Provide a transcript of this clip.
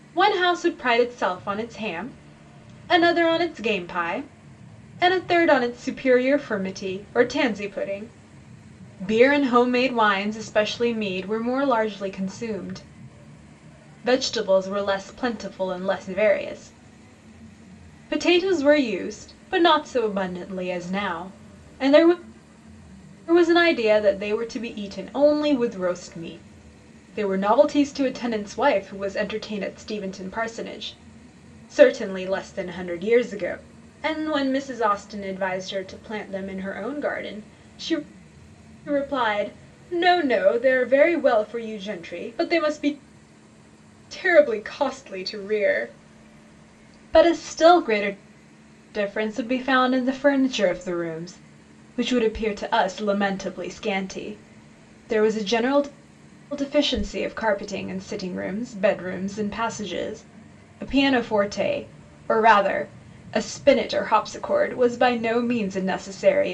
One house would pride itself on its ham, another on its game pie, and a third on its superior furmity, or tansy pudding. Beer and home-made wines, especially mead, were more largely consumed. Vegetables were less plentiful and less various. Potatoes were used, but not so abundantly as now, and there was an idea that they were to be eaten only with roast meat. They were novelties to a tenant's wife who was entertained at Steventon Parsonage, certainly less than 100 years ago, and when Mrs. Austen advised her to plant them in her own garden, she replied, "No, they are very well for you gentry, but they must be terribly costly to rear." But a still greater difference would be found in the furniture of the rooms, which would appear to us lamentably scanty. There was a general deficiency of carpeting in sitting rooms, bedrooms, and passages. A pianoforte, or rather, a spinet or harpsichord, was by no means a necessary